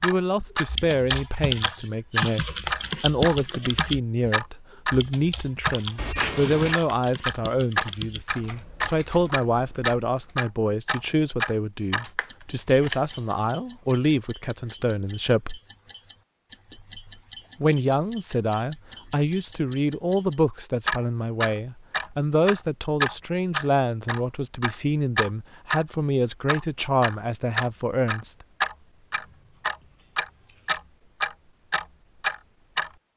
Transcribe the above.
We were loth to spare any pains to make the nest, and all that could be seen near it looked neat and trim, though there were no eyes but our own to view the scene. So I told my wife that I would ask my boys to choose what they would do, to stay with us on the isle, or leave with Captain Stone in the ship. "When young," said I used to read all the books that fell in my way, and those that told of strange lands and what was to be seen in them had for me as great a charm as they have for Ernest.